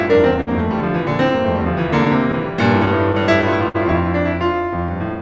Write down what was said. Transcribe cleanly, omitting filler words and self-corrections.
(no speech)